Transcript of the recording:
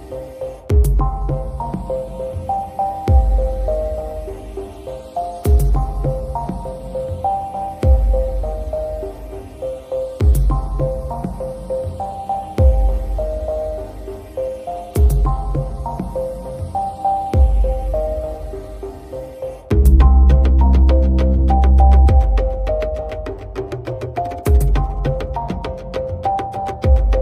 (no speech)